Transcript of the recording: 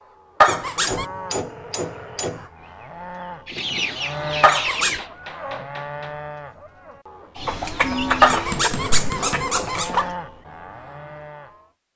(no speech)